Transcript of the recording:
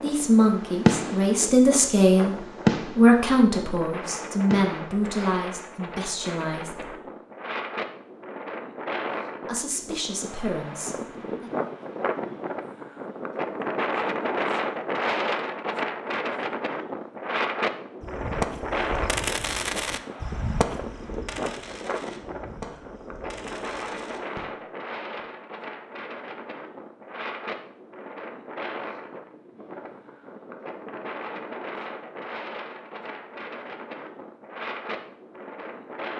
These monkeys, raised in the scale, were counterparts to men brutalized and bestialized. A suspicious appearance.